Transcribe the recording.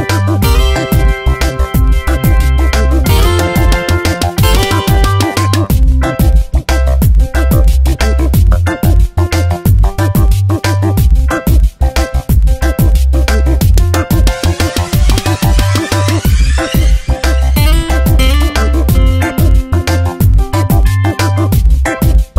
(no speech)